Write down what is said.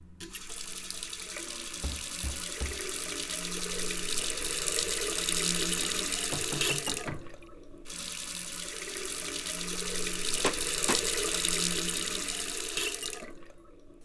(no speech)